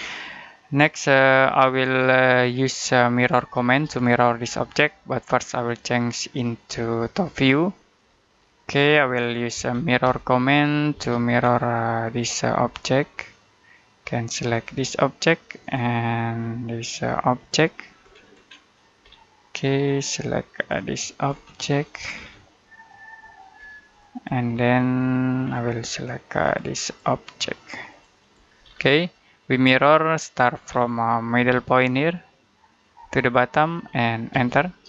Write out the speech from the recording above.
Next, I will use mirror command to mirror this object, but first I will change into top view. Okay, I will use a mirror command to mirror this object. Can select this object and this object. Okay, select this object, and then I will select this object. Okay, we mirror, start from middle point here to the bottom and enter.